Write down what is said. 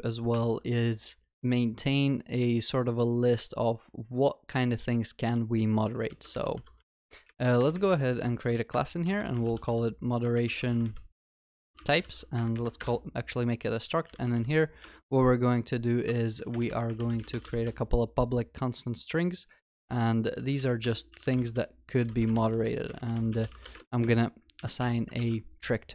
as well is maintain a sort of a list of what kind of things can we moderate. So let's go ahead and create a class in here, and we'll call it moderation types, and let's actually make it a struct. And in here what we're going to do is we are going to create a couple of public constant strings, and these are just things that could be moderated, and I'm gonna assign a trick